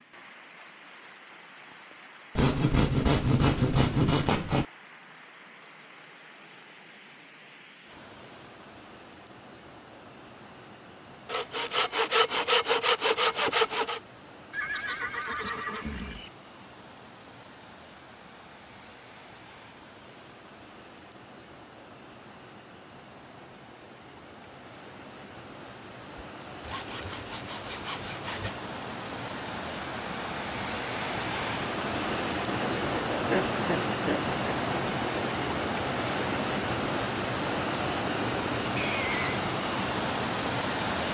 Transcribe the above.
(no speech)